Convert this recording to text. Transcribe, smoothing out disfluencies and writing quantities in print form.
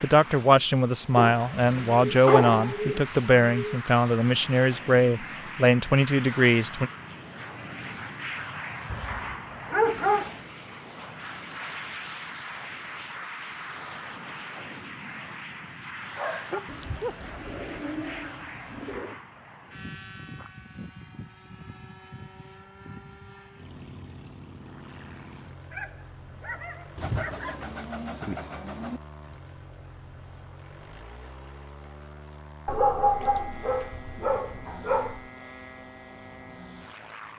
The doctor watched him with a smile, and, while Joe went on, he took the bearings and found that the missionary's grave lay in 22 degrees.